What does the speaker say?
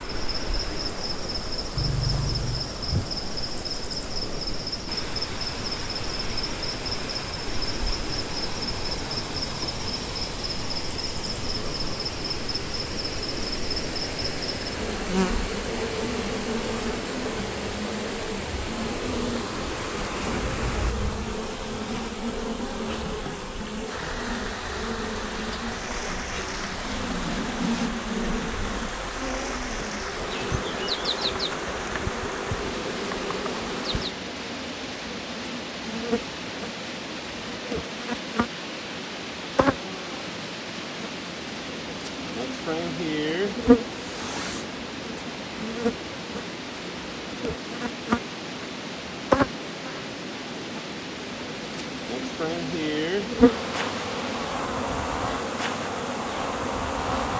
Frame here. Next frame here.